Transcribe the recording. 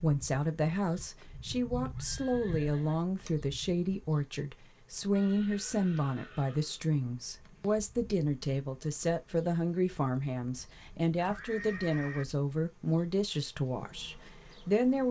Once out of the house, she walked slowly along through the shady orchard, swinging her sunbonnet by the strings. There was the dinner table to set for the hungry farm hands, and after the dinner was over more dishes to wash. Then there